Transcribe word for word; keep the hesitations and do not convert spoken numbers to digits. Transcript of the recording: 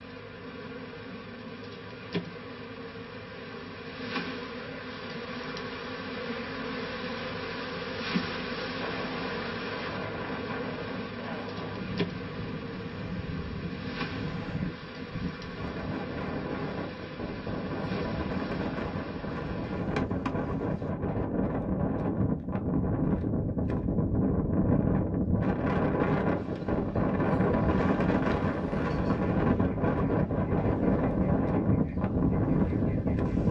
(no speech)